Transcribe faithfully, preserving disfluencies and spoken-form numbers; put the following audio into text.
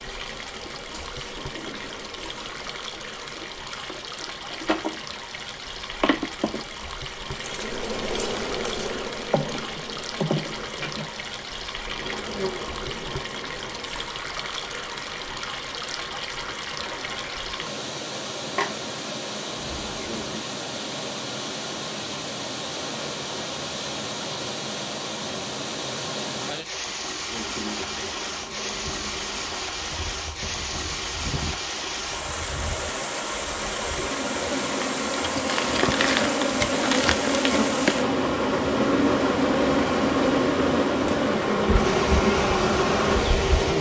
(no speech)